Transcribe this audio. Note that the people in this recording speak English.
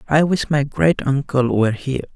I wish my great uncle were here.